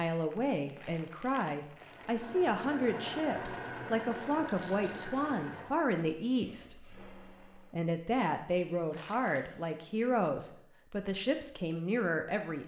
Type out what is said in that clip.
away and cried, "I see 100 ships, like a flock of white swans, far in the east." And at that they rowed hard, like heroes, but the ships came nearer every